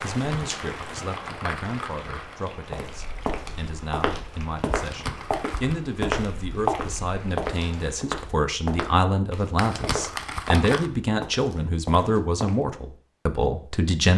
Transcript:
His manuscript was left with my grandfather, Dropides, and is now in my possession. In the division of the earth Poseidon obtained as his portion the island of Atlantis, and there he begat children whose mother was immortal, able to degenerate